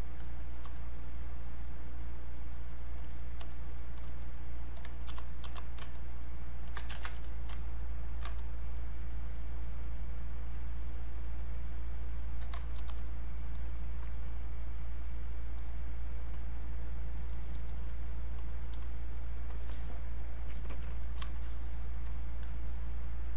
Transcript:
(no speech)